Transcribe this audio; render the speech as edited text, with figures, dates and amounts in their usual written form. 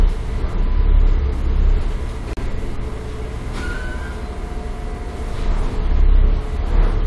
(no speech)